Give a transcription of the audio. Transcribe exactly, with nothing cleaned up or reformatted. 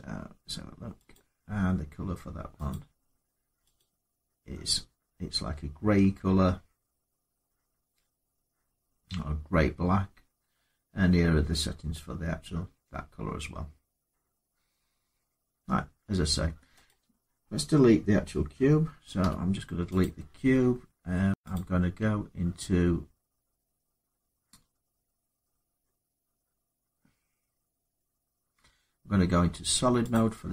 Uh, let's have a look. And the colour for that one is, it's like a grey colour, or a grey black. And here are the settings for the actual, that colour as well. Right, as I say, let's delete the actual cube. So I'm just going to delete the cube, and I'm going to go into I'm going to go into solid mode for